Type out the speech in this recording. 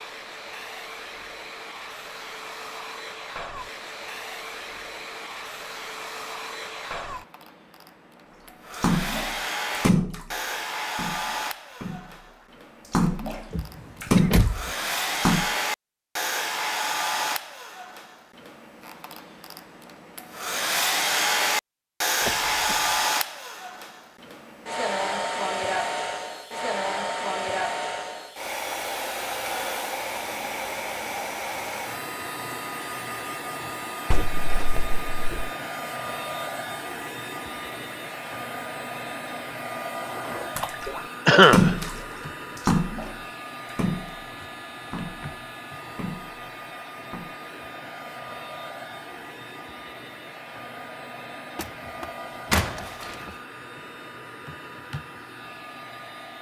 (no speech)